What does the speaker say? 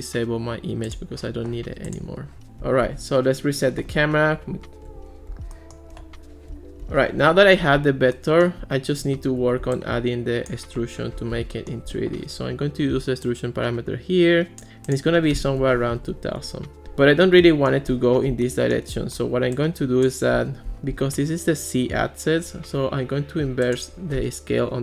disable my image because I don't need it anymore. Alright, so let's reset the camera. Alright, now that I have the vector, I just need to work on adding the extrusion to make it in 3D. So I'm going to use the extrusion parameter here, and it's going to be somewhere around 2000. But I don't really want it to go in this direction. So what I'm going to do is that, because this is the Z axis, so I'm going to inverse the scale on